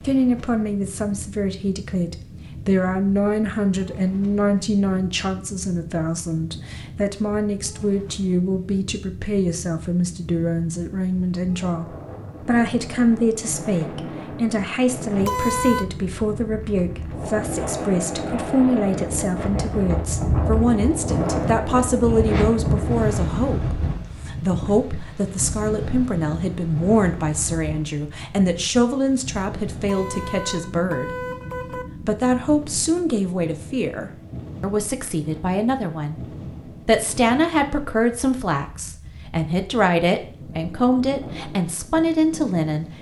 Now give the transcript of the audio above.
Depending upon the sum severity, he declared, there are 999 chances in 1,000 that my next word to you will be to prepare yourself for Mr. Duran's arraignment and trial. But I had come there to speak, and I hastily proceeded before the rebuke thus expressed could formulate itself into words. For one instant, that possibility rose before as a hope. The hope that the Scarlet Pimpernel had been warned by Sir Andrew, and that Chauvelin's trap had failed to catch his bird. But that hope soon gave way to fear. Or was succeeded by another one. That Stana had procured some flax, and had dried it, and combed it, and spun it into linen,